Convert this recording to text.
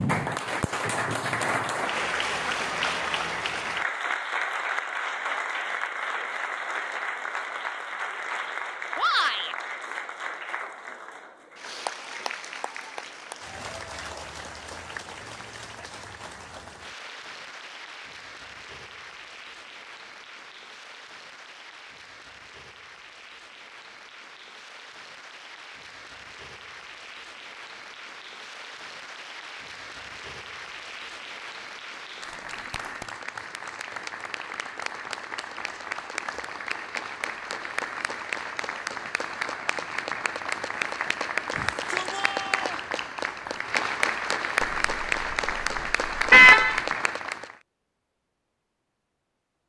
(no speech)